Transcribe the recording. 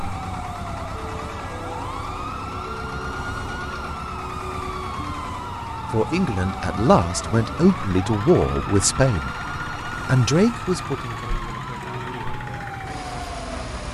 For England at last went openly to war with Spain, and Drake was put in